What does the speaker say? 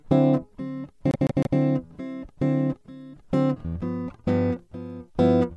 (no speech)